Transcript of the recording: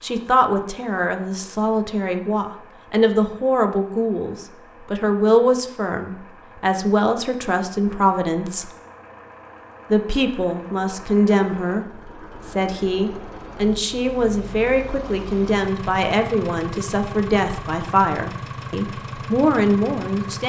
She thought with terror of this solitary walk, and of the horrible ghouls, but her will was firm, as well as her trust in Providence. "The people must condemn her," said he, and she was very quickly condemned by every one to suffer death by fire, more and more each day.